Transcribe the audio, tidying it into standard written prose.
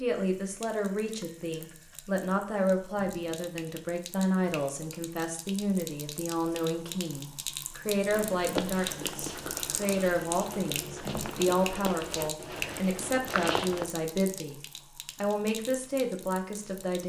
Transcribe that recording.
Immediately this letter reacheth thee, let not thy reply be other than to break thine idols and confess the unity of the all-knowing King, Creator of light and darkness, Creator of all things, the all-powerful, and accept thou do as I bid thee. I will make this day the blackest of thy days.